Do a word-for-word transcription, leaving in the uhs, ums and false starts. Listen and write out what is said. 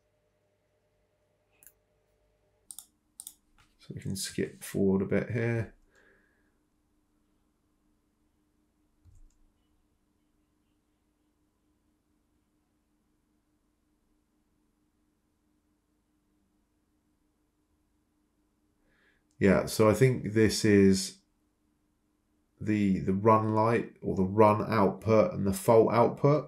So we can skip forward a bit here. Yeah, so I think this is the the run light or the run output and the fault output.